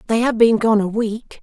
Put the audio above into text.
They have been gone a week.